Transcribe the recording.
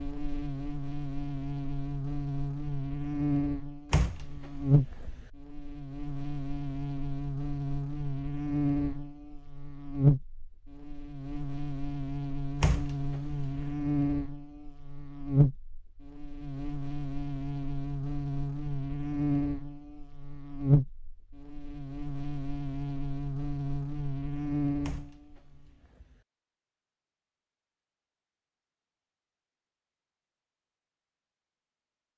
(no speech)